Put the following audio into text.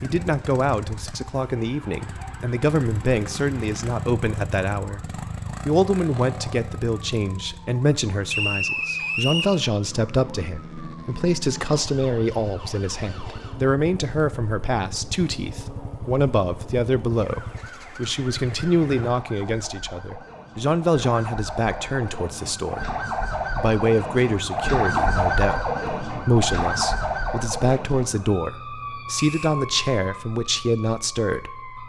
He did not go out until 6 o'clock in the evening, and the government bank certainly is not open at that hour. The old woman went to get the bill changed and mentioned her surmises. Jean Valjean stepped up to him and placed his customary alms in his hand. There remained to her from her past 2 teeth, one above, the other below, which she was continually knocking against each other. Jean Valjean had his back turned towards the store, by way of greater security, no doubt. Motionless, with his back towards the door, seated on the chair from which he had not stirred,